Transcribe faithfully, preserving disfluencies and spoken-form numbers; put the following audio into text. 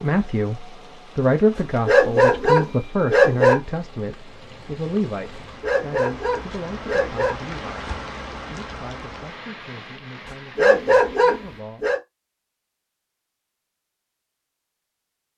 Matthew, the writer of the Gospel, which comes the first in our New Testament, was a Levite, that is, he belonged to the tribe of Levi. This tribe was specially chosen in the time of the law.